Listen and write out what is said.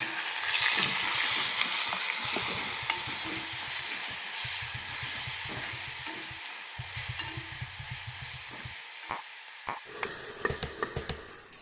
(no speech)